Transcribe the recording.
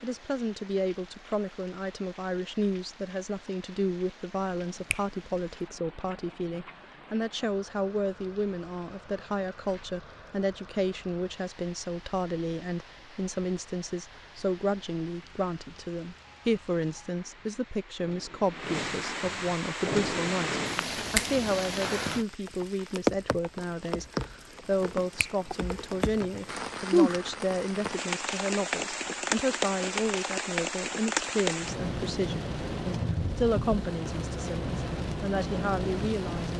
It is pleasant to be able to chronicle an item of Irish news that has nothing to do with the violence of party politics or party feeling, and that shows how worthy women are of that higher culture and education which has been so tardily and, in some instances, so grudgingly granted to them. Here, for instance, is the picture Miss Cobb gives us of one of the Bristol Knights. I fear, however, that few people read Miss Edgeworth nowadays, though both Scott and Turgenev acknowledged their indebtedness to her novels, and her style is always admirable in its clearness and precision. It still accompanies Mr. Symonds, and that he hardly realizes